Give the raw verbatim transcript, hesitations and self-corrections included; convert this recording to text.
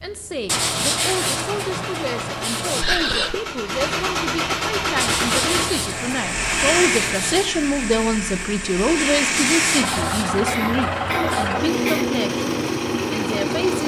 and say that all the soldiers together and told all the people there's going to be a high time in the new city tonight. So the procession moved along the pretty roadways to the city with the scenery and big neck, and their faces